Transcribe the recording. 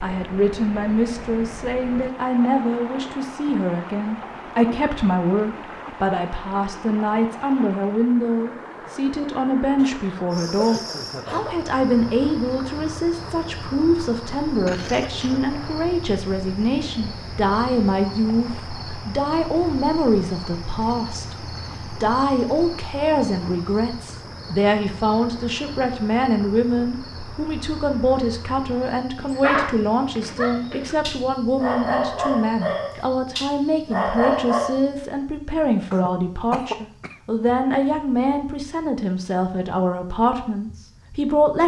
I had written my mistress saying that I never wished to see her again. I kept my word, but I passed the nights under her window, seated on a bench before her door. How had I been able to resist such proofs of tender affection and courageous resignation? Die, my youth, die all memories of the past, die all cares and regrets. There he found the shipwrecked men and women, whom he took on board his cutter and conveyed to Launceston, except one woman and 2 men. Our time making purchases and preparing for our departure. Then a young man presented himself at our apartments. He brought